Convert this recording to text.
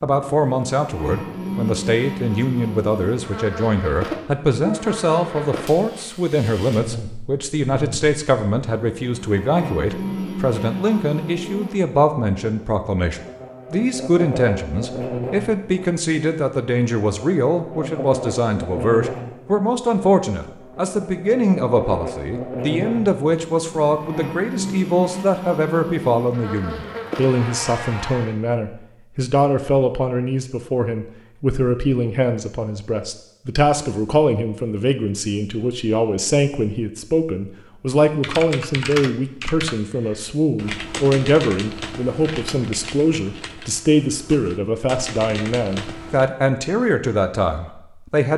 About 4 months afterward, when the state, in union with others which had joined her, had possessed herself of the forts within her limits, which the United States government had refused to evacuate, President Lincoln issued the above-mentioned proclamation. These good intentions, if it be conceded that the danger was real, which it was designed to avert, were most unfortunate, as the beginning of a policy, the end of which was fraught with the greatest evils that have ever befallen the Union. Hailing his softened tone and manner, his daughter fell upon her knees before him, with her appealing hands upon his breast. The task of recalling him from the vagrancy into which he always sank when he had spoken was like recalling some very weak person from a swoon, or endeavoring, in the hope of some disclosure, to stay the spirit of a fast-dying man. That anterior to that time, they had